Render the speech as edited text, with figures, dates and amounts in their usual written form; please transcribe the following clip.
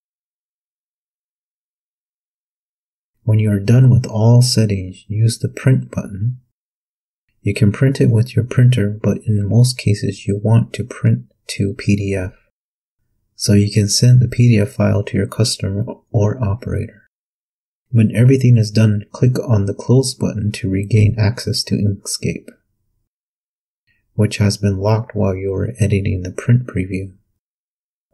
When you are done with all settings, use the print button. You can print it with your printer, but in most cases you want to print to PDF. So you can send the PDF file to your customer or operator. When everything is done, click on the Close button to regain access to Inkscape, which has been locked while you were editing the print preview.